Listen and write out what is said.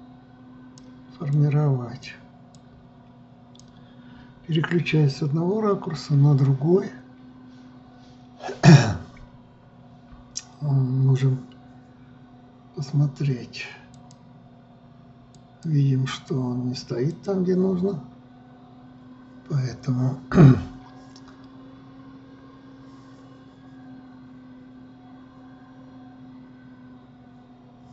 формировать. Переключаясь с одного ракурса на другой, можем посмотреть. Видим, что он не стоит там, где нужно. Поэтому